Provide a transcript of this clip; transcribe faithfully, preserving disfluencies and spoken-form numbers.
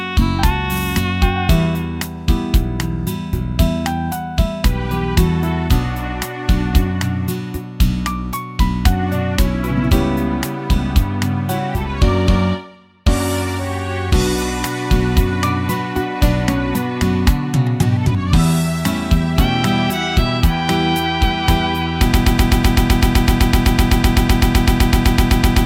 (no speech)